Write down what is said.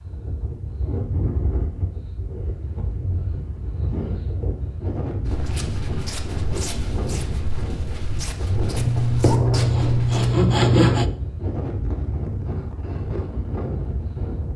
(no speech)